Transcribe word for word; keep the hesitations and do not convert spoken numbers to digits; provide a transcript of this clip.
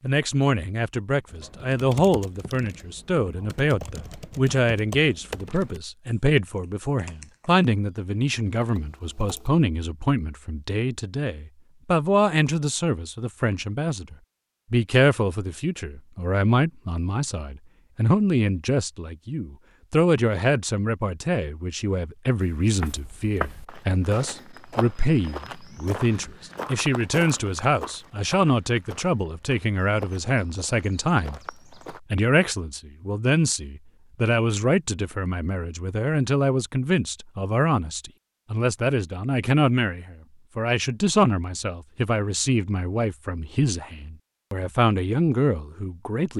The next morning, after breakfast, I had the whole of the furniture stowed in a peotta, which I had engaged for the purpose and paid for beforehand. Finding that the Venetian government was postponing his appointment from day to day, Bavois entered the service of the French ambassador. Be careful for the future, or I might, on my side, and only in jest like you, throw at your head some repartee which you have every reason to fear, and thus repay you with interest. If she returns to his house, I shall not take the trouble of taking her out of his hands a second time, and your Excellency will then see that I was right to defer my marriage with her until I was convinced of our honesty. Unless that is done, I cannot marry her, for I should dishonor myself if I received my wife from his hand, where I found a young girl who greatly